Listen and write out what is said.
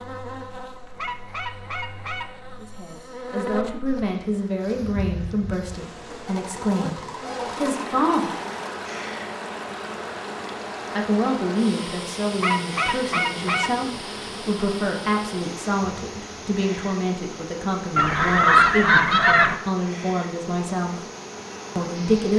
as though to prevent his very brain from bursting, and exclaimed, "His fault!" I can well believe that so young a person as yourself would prefer absolute solitude to being tormented with the company of one as ignorant and uninformed as myself. More indicative